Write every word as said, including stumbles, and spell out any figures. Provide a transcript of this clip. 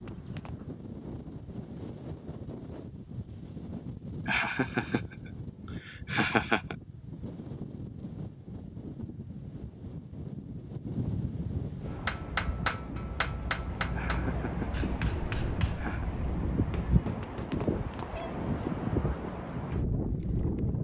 (no speech)